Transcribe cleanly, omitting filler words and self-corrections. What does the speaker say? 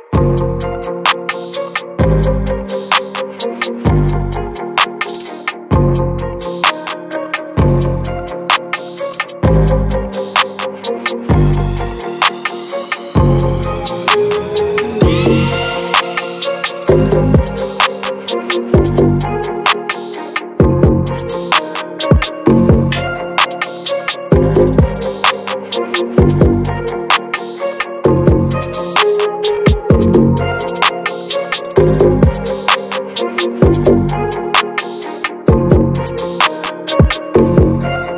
(no speech)